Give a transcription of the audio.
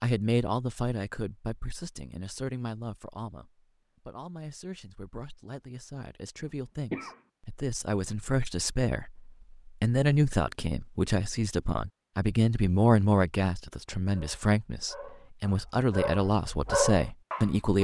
I had made all the fight I could by persisting in asserting my love for Alma, but all my assertions were brushed lightly aside as trivial things. At this I was in fresh despair, and then a new thought came, which I seized upon. I began to be more and more aghast at this tremendous frankness, and was utterly at a loss what to say, and equally